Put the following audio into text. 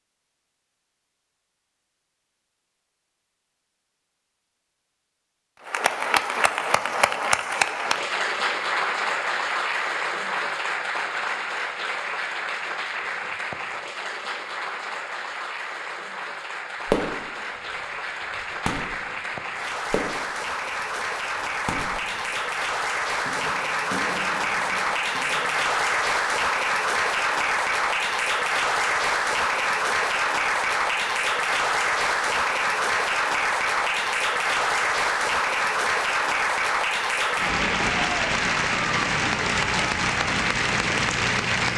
(no speech)